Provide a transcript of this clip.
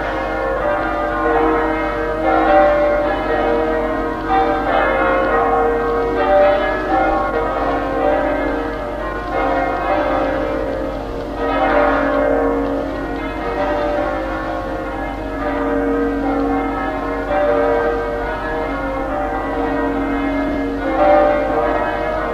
(no speech)